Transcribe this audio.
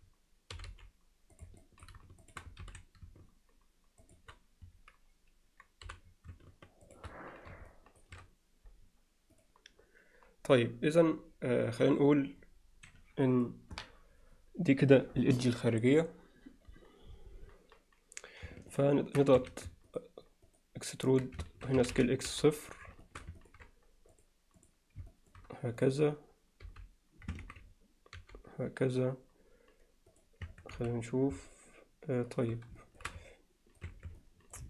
طيب إذن خلينا نقول إن دي كده الإدج الخارجية، فنضغط اكسترود هنا سكيل اكس 0 هكذا هكذا. خلينا نشوف. طيب